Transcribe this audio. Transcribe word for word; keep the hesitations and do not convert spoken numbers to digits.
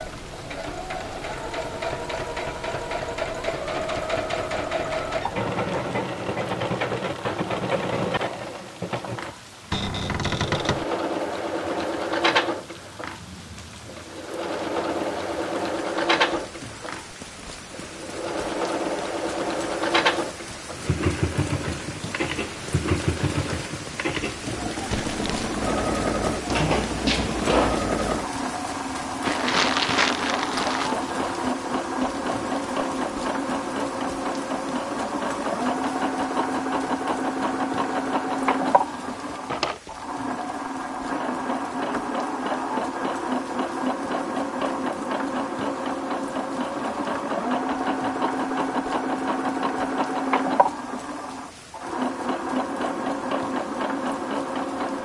(no speech)